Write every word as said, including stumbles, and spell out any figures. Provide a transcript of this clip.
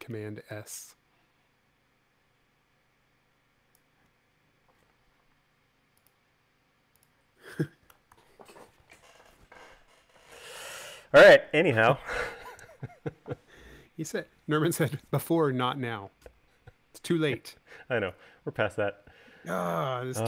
Command S. All right, anyhow. He said, Nerman said, before, not now. It's too late. I know. We're past that. Ah, this